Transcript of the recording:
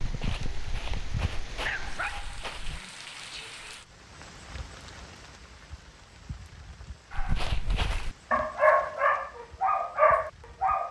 (no speech)